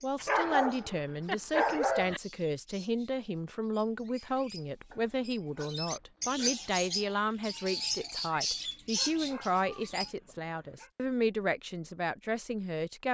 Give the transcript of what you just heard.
While still undetermined, a circumstance occurs to hinder him from longer withholding it, whether he would or not. By midday the alarm has reached its height. The hue and cry is at its loudest. Given me directions about dressing her to go